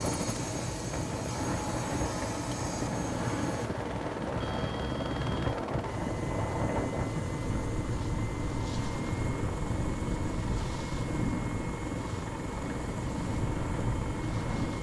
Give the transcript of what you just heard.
(no speech)